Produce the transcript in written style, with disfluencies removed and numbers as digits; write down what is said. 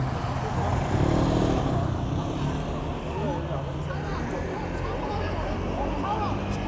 (no speech)